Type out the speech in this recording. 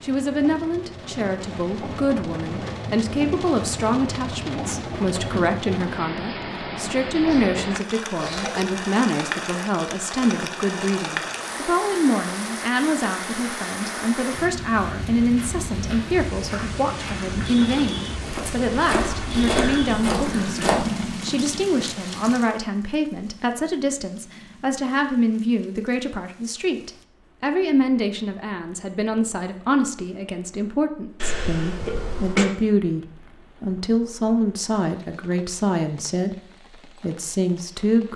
She was a benevolent, charitable, good woman, and capable of strong attachments, most correct in her conduct, strict in her notions of decorum, and with manners that were held a standard of good breeding. The following morning, Anne was out with her friend, and for the first hour in an incessant and fearful sort of watch for him in vain. But at last, in returning down the Oakham Street, she distinguished him on the right-hand pavement at such a distance as to have him in view the greater part of the street. Every emendation of Anne's had been on the side of honesty against importance. Then, with her beauty, until Solomon sighed a great sigh and said, "It sings too